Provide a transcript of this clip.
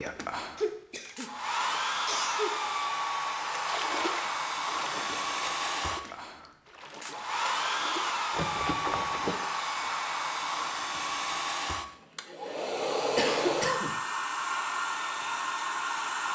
Yep.